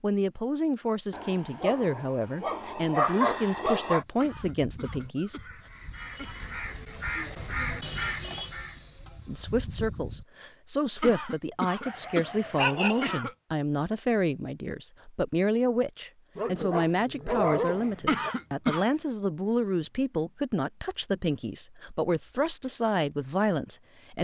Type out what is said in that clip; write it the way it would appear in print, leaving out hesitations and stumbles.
When the opposing forces came together, however, and the Blueskins pushed their points against the Pinkies, in swift circles, so swift that the eye could scarcely follow the motion. I am not a fairy, my dears, but merely a witch, and so my magic powers are limited. That the lances of the Boolaroo's people could not touch the Pinkies, but were thrust aside with violence, and